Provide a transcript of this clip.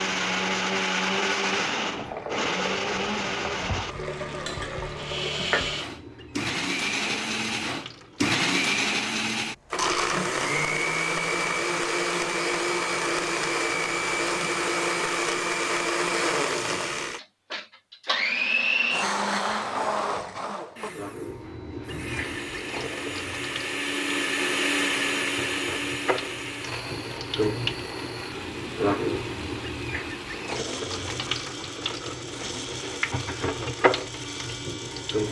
(no speech)